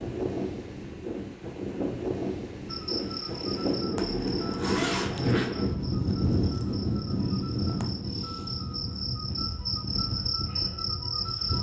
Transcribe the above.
(no speech)